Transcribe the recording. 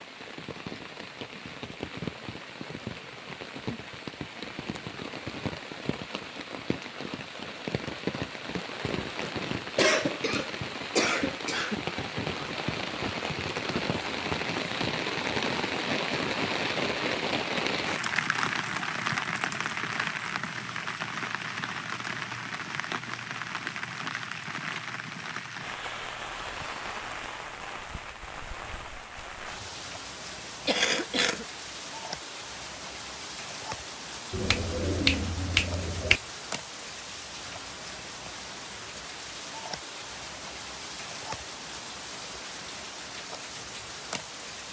(no speech)